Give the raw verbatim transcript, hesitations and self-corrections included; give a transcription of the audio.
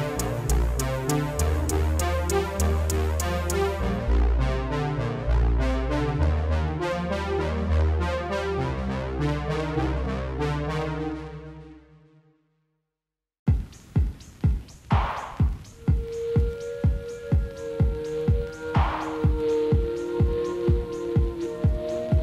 (no speech)